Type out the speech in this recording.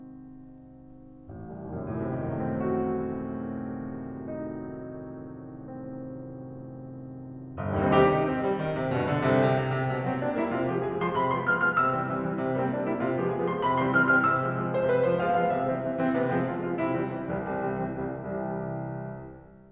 (no speech)